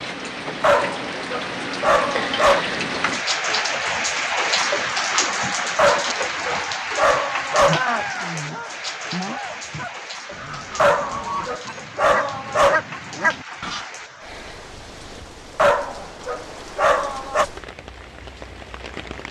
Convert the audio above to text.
(no speech)